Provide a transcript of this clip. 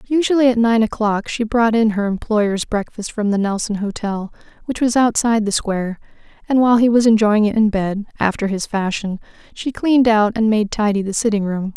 Usually at 9 o'clock, she brought in her employer's breakfast from the Nelson Hotel, which was outside the square, and while he was enjoying it in bed, after his fashion, she cleaned out and made tidy the sitting room.